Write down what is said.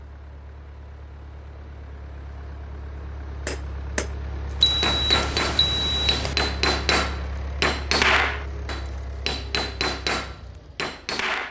(no speech)